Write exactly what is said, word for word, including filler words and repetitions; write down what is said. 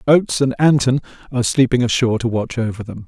Oates and Anton are sleeping ashore to watch over them.